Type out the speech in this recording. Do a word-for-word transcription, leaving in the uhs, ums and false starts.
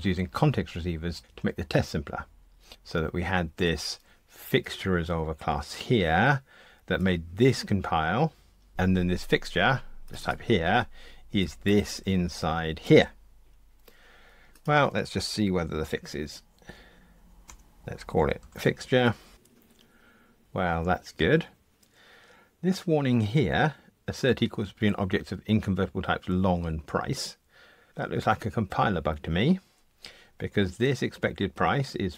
using context receivers to make the test simpler, so that we had this fixture resolver class here that made this compile, and then this fixture, this type here, is this inside here. Well, let's just see whether the fix is. Let's call it fixture. Well, that's good. This warning here, assert equals between objects of inconvertible types long and price. That looks like a compiler bug to me, because this expected price is